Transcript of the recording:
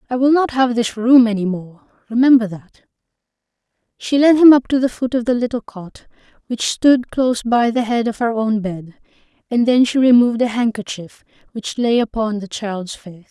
I will not have this room any more. Remember that." She led him up to the foot of the little cot, which stood close by the head of her own bed, and then she removed a handkerchief which lay upon the child's face.